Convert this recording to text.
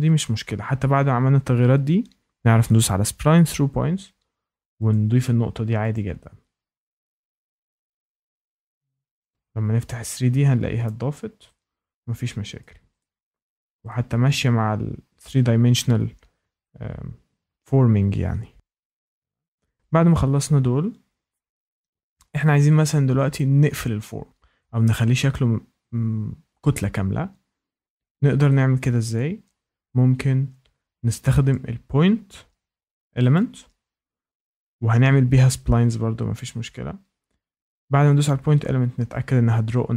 دي مش مشكله، حتى بعد ما عملنا التغييرات دي نعرف ندوس على سبلاين ثرو بوينتس ونضيف النقطه دي عادي جدا. لما نفتح ال 3 دي هنلاقيها اتضافت مفيش مشاكل، وحتى ماشيه مع ال 3 dimensional forming يعني. بعد ما خلصنا دول احنا عايزين مثلا دلوقتي نقفل الفورم او نخليه شكله كتله كامله. نقدر نعمل كده ازاي؟ ممكن نستخدم البوينت element وهنعمل بيها سبلاينز برضو مفيش مشكله. بعد ما ندوس على البوينت element نتاكد انها draw on